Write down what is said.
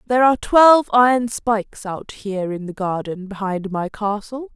There are 12 iron spikes out here in the garden behind my castle.